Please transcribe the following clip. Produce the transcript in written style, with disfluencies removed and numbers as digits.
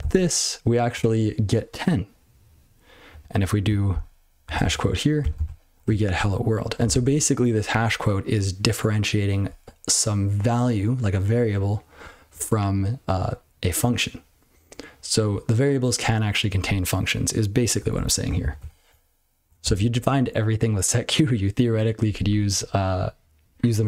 this, we actually get 10. And if we do hash quote here, we get hello world. And so basically this hash quote is differentiating some value, like a variable, from a function. So the variables can actually contain functions is basically what I'm saying here. So if you defined everything with setQ, you theoretically could use them